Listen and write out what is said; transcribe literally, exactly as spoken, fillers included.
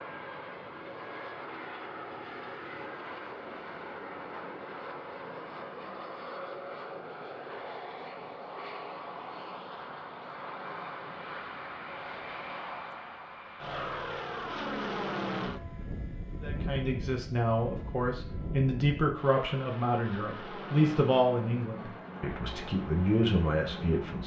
That kind exists now, of course, in the deeper corruption of modern Europe, least of all in England. It was to keep the news of my escape from